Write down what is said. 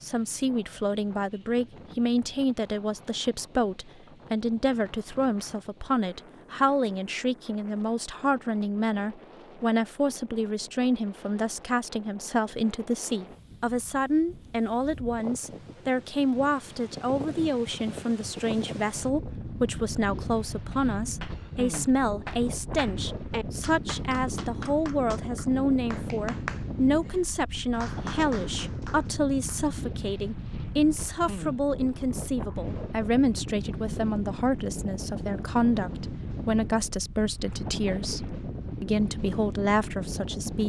some seaweed floating by the brig, he maintained that it was the ship's boat, and endeavored to throw himself upon it, howling and shrieking in the most heart-rending manner, when I forcibly restrained him from thus casting himself into the sea. Of a sudden, and all at once, there came wafted over the ocean from the strange vessel, which was now close upon us, a smell, a stench, such as the whole world has no name for, no conception of, hellish, utterly suffocating, insufferable, inconceivable. I remonstrated with them on the heartlessness of their conduct, when Augustus burst into tears. Again to behold laughter of such a species